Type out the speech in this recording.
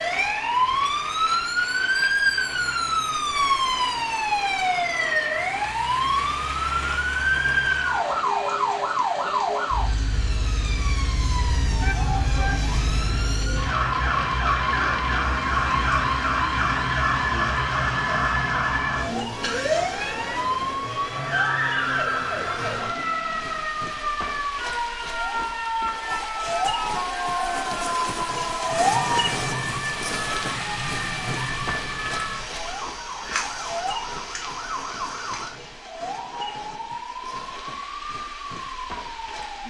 (no speech)